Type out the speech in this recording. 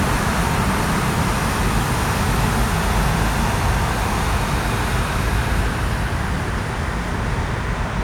(no speech)